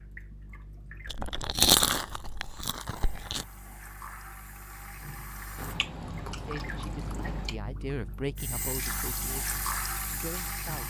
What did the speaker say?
She disliked the idea of breaking up old associations and going south